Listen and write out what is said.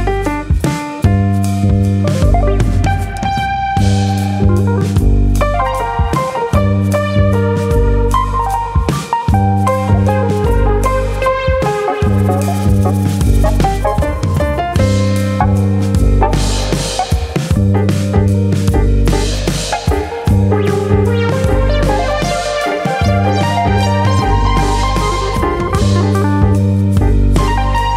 (no speech)